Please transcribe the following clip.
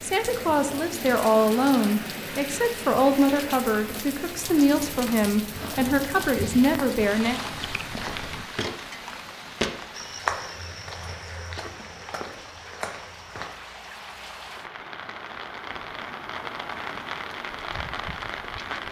Santa Claus lives there all alone, except for Old Mother Hubbard, who cooks the meals for him, and her cupboard is never bare-necked.